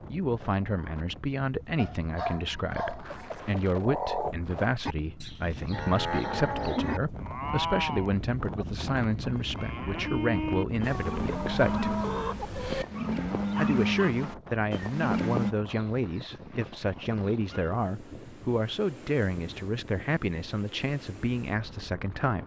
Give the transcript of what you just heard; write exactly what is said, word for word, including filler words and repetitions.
You will find her manners beyond anything I can describe, and your wit and vivacity, I think, must be acceptable to her, especially when tempered with the silence and respect which her rank will inevitably excite." "I do assure you that I am not one of those young ladies, if such young ladies there are, who are so daring as to risk their happiness on the chance of being asked a second time.